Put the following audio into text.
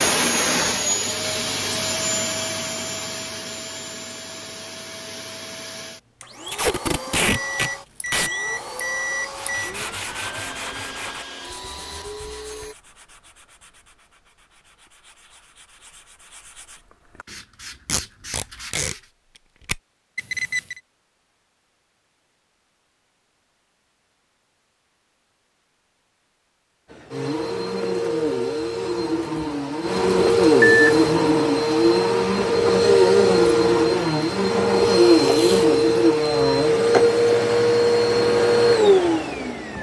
(no speech)